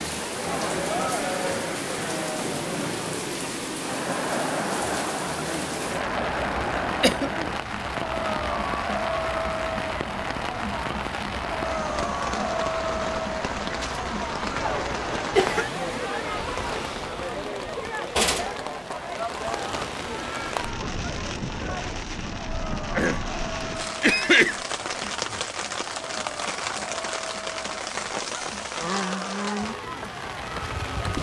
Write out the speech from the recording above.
(no speech)